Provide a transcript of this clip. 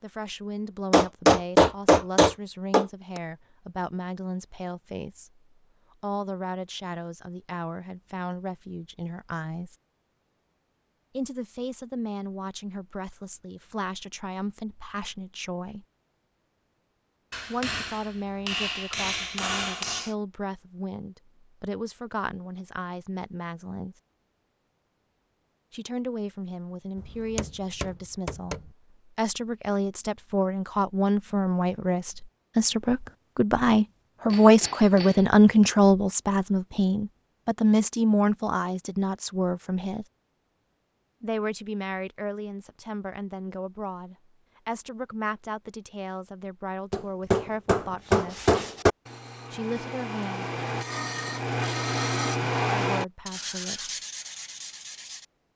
the fresh wind blowing up the bay tossed lustrous rings of hair about Magdalen's pale face. All the routed shadows of the hour had found refuge in her eyes. Into the face of the man watching her breathlessly flashed a triumphant, passionate joy. Once the thought of Marian drifted across his mind like a chill breath of wind, but it was forgotten when his eyes met Magdalen's. She turned away from him with an imperious gesture of dismissal. Esterbrook Elliott stepped forward and caught one firm white wrist. "Esterbrook, goodbye." Her voice quivered with an uncontrollable spasm of pain, but the misty, mournful eyes did not swerve from his. They were to be married early in September and then go abroad. Esterbrook mapped out the details of their bridal tour with careful thoughtfulness. She lifted her hand. A word passed her lips.